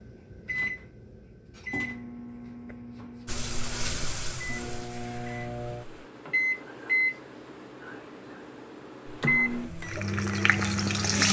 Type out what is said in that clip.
(no speech)